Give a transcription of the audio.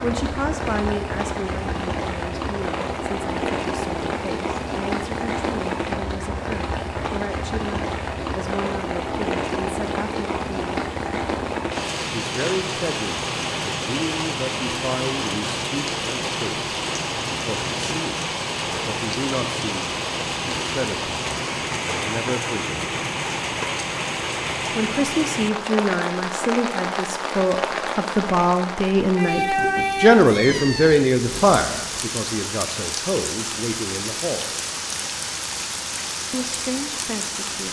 When she paused by me and asked me why I had always been, since I had such a sober face, I answered her truly that it wasn't her, whereat she laughed, as one out of her fears, and said affably, "She's very clever, the being that we find in speech and faith, because we see it, but we do not see it, incredible, never vision." When Christmas Eve drew nigh, my silly head was full of the ball day and night. Generally from very near the fire, because he had got so cold waiting in the hall. A strange fancy here,